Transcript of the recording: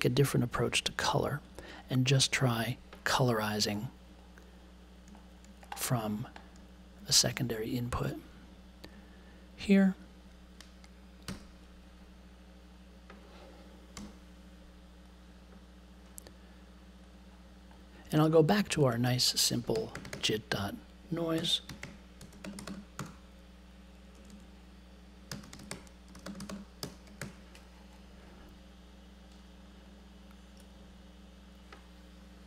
a different approach to color and just try colorizing from a secondary input. Here, and I'll go back to our nice simple jit.noise.